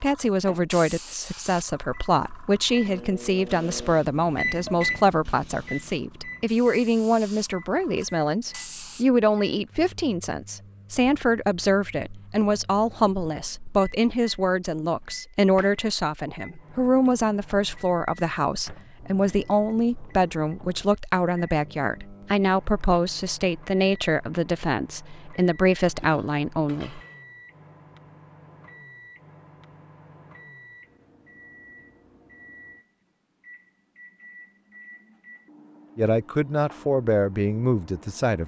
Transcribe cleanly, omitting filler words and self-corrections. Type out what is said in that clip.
Patsy was overjoyed at the success of her plot, which she had conceived on the spur of the moment, as most clever plots are conceived. "If you were eating one of Mr. Brayley's melons, you would only eat 15 cents. Sandford observed it, and was all humbleness, both in his words and looks, in order to soften him. Her room was on the first floor of the house, and was the only bedroom which looked out on the backyard. I now propose to state the nature of the defense, in the briefest outline only. Yet I could not forbear being moved at the sight of